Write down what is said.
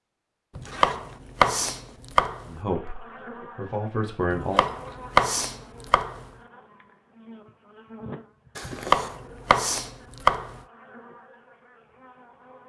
And hope. Revolvers were in all.